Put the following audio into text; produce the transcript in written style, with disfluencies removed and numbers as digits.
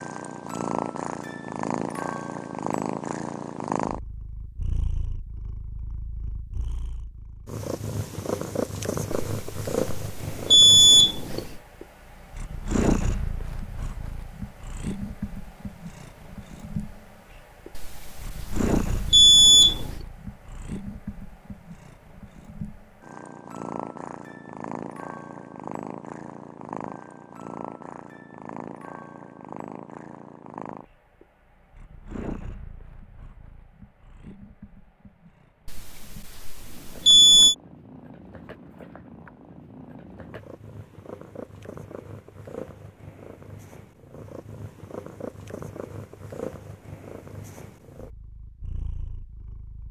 (no speech)